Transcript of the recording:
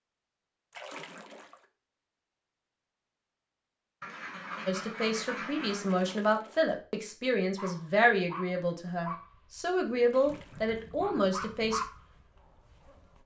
To face her previous emotion about Philip. The experience was very agreeable to her, so agreeable that it almost effaced